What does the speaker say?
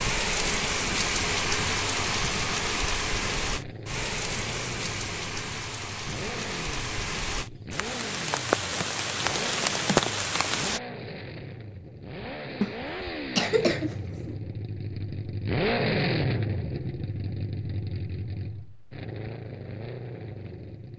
(no speech)